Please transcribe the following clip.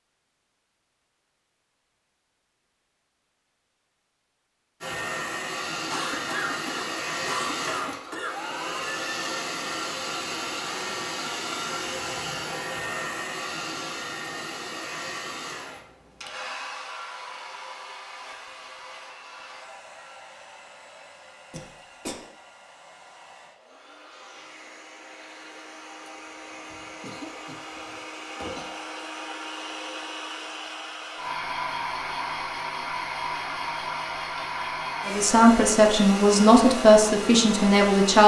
The sound perception was not at first sufficient to enable the child